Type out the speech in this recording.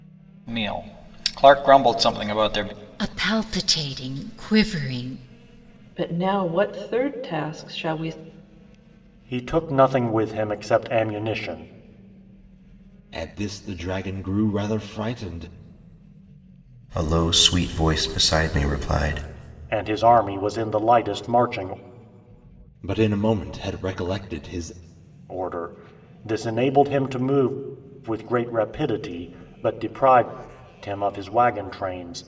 Meal. Clark grumbled something about there being a palpitating, quivering. But now what third task shall we... He took nothing with him except ammunition. At this the dragon grew rather frightened. A low, sweet voice beside me replied, and his army was in the lightest marching, but in a moment had recollected his order. This enabled him to move with great rapidity, but deprived him of his wagon trains.